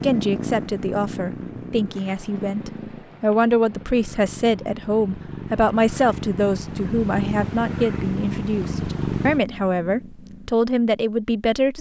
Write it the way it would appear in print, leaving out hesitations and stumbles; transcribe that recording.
Genji accepted the offer, thinking as he went, "I wonder what the priest has said at home about myself to those to whom I have not yet been introduced." The hermit, however, told him that it would be better to